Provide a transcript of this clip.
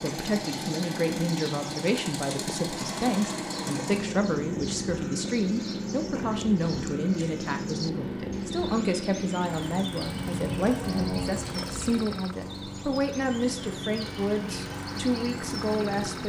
protected from any great danger of observation by the precipitous banks and the thick shrubbery which skirted the stream, no precaution known to an Indian attack was neglected. Still Uncas kept his eye on Magua, as if life for him possessed of a single object. For waiting on Mr. Frank Woods 2 weeks ago last